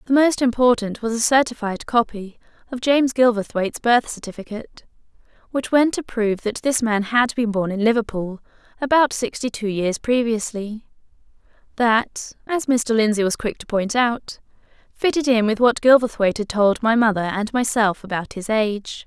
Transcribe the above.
The most important was a certified copy of James Gilverthwaite's birth certificate, which went to prove that this man had been born in Liverpool about 62 years previously. That, as Mr. Lindsay was quick to point out, fitted in with what Gilverthwaite had told my mother and myself about his age.